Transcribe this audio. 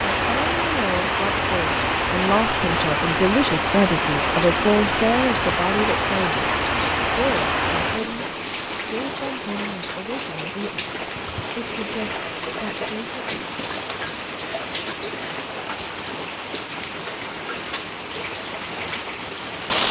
Yes, of course. And lost himself in delicious fantasies of a soul fair as the body that carried it, or, more fitting, free from pain and overshadowed with light. It suggests that playful